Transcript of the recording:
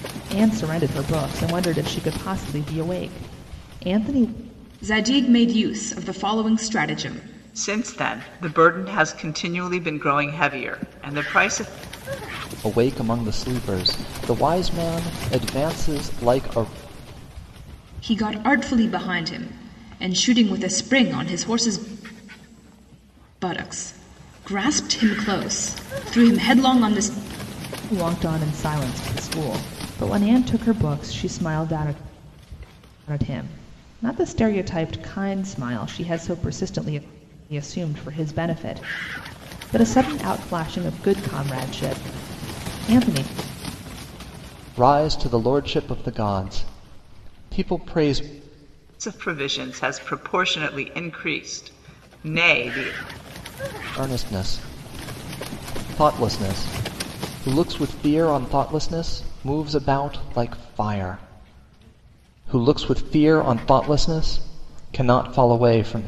Anne surrendered her books and wondered if she could possibly be awake. Anthony Zadig made use of the following stratagem. Since then, the burden has continually been growing heavier, and the price of... Awake among the sleepers, the wise man advances like a... He got artfully behind him, and shooting with a spring on his horse's buttocks, grasped him close, threw him headlong on this... He walked on in silence to the school, but when Anne took her books, she smiled down at him. Not the stereotyped kind smile she had so persistently assumed for his benefit, but a sudden outflashing of good comradeship. Anthony. Rise to the lordship of the gods. People praise... of provisions has proportionately increased. Nay, the... Earnestness. Thoughtlessness. Who looks with fear on thoughtlessness moves about like fire. Who looks with fear on thoughtlessness cannot fall away from